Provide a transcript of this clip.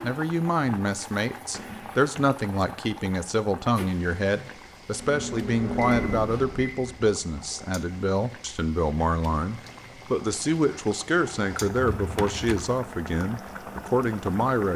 Never you mind, messmates. There's nothing like keeping a civil tongue in your head, especially being quiet about other people's business, added Bill, questioned Bill Marline. But the sea witch will scarce anchor there before she is off again, according to my